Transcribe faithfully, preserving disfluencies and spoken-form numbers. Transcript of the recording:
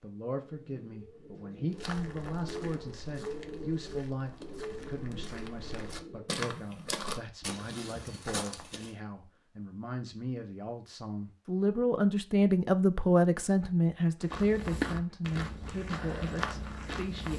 The Lord forgive me, but when he came to the last words and said, useful life, I couldn't restrain myself, but broke out. That's mighty like a boy, anyhow, and reminds me of the old song. The liberal understanding of the poetic sentiment has declared this sentiment capable of expatiating